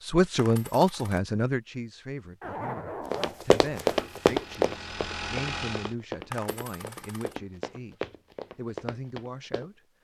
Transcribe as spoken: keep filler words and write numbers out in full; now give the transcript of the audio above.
Switzerland also has another cheese favorite, Tibet grape cheese, named from the Neuchâtel wine in which it is aged. There was nothing to wash out,